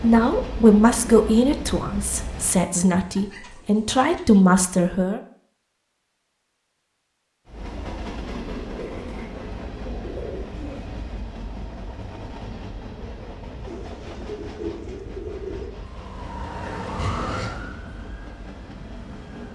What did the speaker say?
Now we must go in at once, said Snati, and try to master her.